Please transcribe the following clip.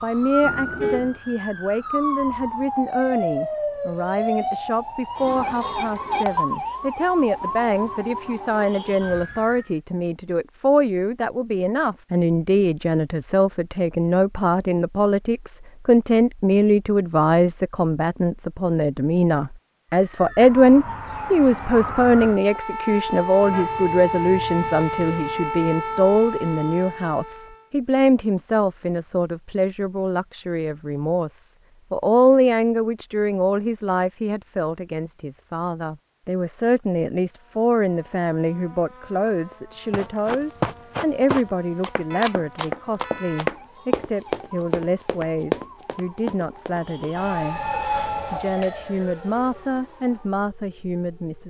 By mere accident he had wakened and had risen early, arriving at the shop before 7:30. They tell me at the bank that if you sign a general authority to me to do it for you, that will be enough. And indeed Janet herself had taken no part in the politics, content merely to advise the combatants upon their demeanour. As for Edwin, he was postponing the execution of all his good resolutions until he should be installed in the new house. He blamed himself in a sort of pleasurable luxury of remorse for all the anger which during all his life he had felt against his father. There were certainly at least 4 in the family who bought clothes at Shillitoe's, and everybody looked elaborately costly, except Hilda Lessways, who did not flatter the eye. Janet humoured Martha, and Martha humoured Mrs.